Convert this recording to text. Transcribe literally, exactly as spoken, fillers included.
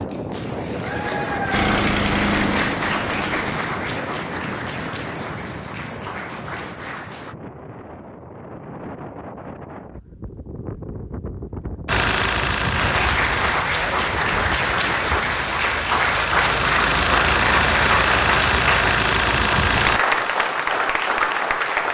(no speech)